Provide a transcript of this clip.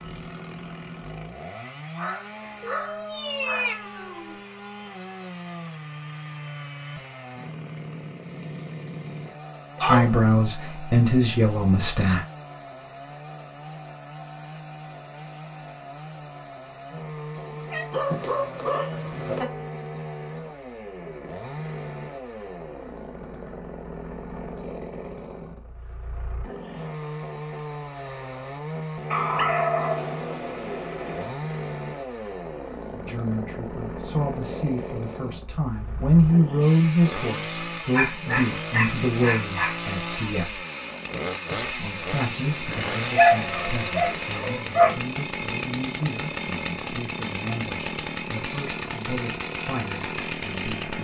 Eyebrows and his yellow mustache. German trooper saw the sea for the first time when he rode his horse deep into the waves at Kiev. Passes